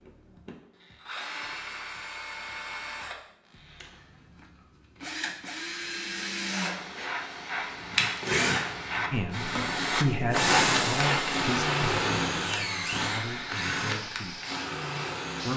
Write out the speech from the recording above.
And he had all his clothes and his water in a good heap.